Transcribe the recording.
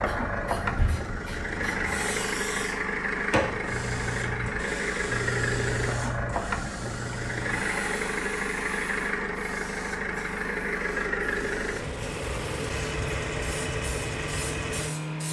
(no speech)